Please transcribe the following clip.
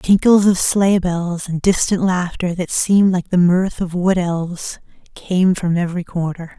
Tinkles of sleigh bells and distant laughter that seemed like the mirth of wood elves came from every quarter.